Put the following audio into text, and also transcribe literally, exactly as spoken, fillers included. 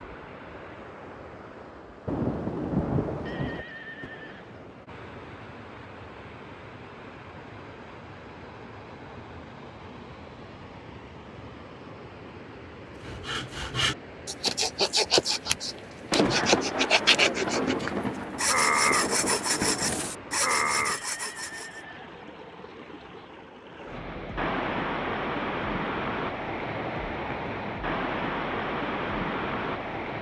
(no speech)